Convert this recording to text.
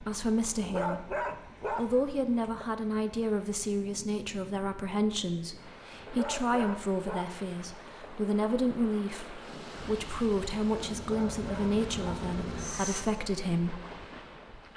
As for Mr. Hale, although he had never had an idea of the serious nature of their apprehensions, he triumphed over their fears with an evident relief, which proved how much his glimpse of the nature of them had affected him.